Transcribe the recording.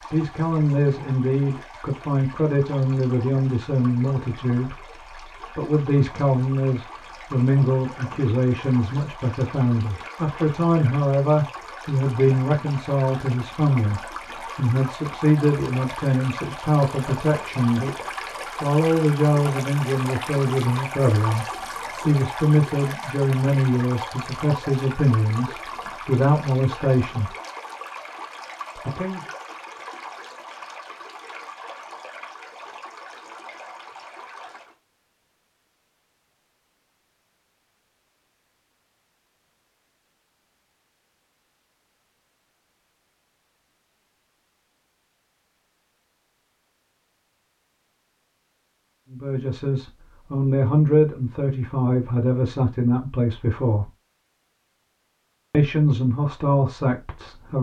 These colonies indeed could find credit only with the undiscerning multitude, but with these colonies were mingled accusations much better founded. After a time, however, he had been reconciled to his family, and had succeeded in obtaining such powerful protection that, while all the jails of England were filled with his brethren, he was permitted during many years to profess his opinions without molestation. Burgesses, only 135 had ever sat in that place before. Nations and hostile sects have